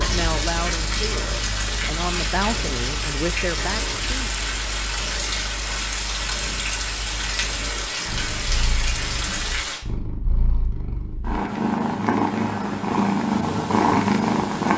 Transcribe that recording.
now loud and clear, and on the balcony and with their backs to me.